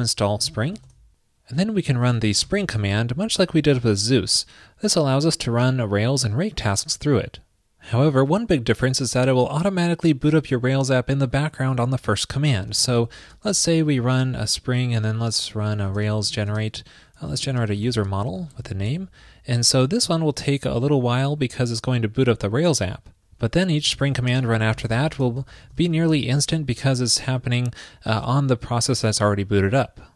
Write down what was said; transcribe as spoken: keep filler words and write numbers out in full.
install Spring. And then we can run the Spring command much like we did with Zeus. This allows us to run Rails and Rake tasks through it. However, one big difference is that it will automatically boot up your Rails app in the background on the first command. So let's say we run a Spring and then let's run a Rails generate. Uh, let's generate a user model with a name. And so this one will take a little while because it's going to boot up the Rails app. But then each Spring command run after that will be nearly instant because it's happening uh, on the process that's already booted up.